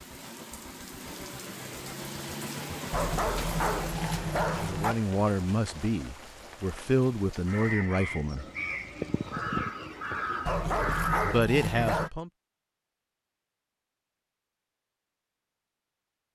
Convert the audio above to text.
The running water must be. We're filled with the Northern Riflemen. But it has pumped.